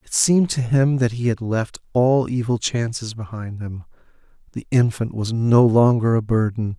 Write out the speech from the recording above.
It seemed to him that he had left all evil chances behind him. The infant was no longer a burden.